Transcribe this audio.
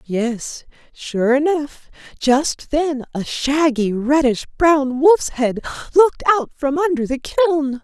Yes, sure enough, just then a shaggy reddish-brown wolf's head looked out from under the kiln.